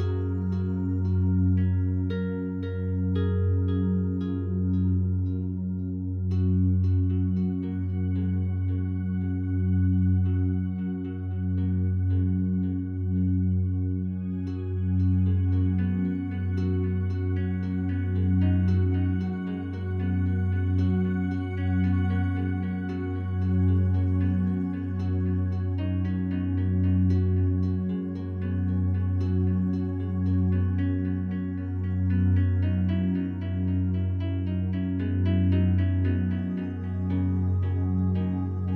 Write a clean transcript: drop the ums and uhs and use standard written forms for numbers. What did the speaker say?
(no speech)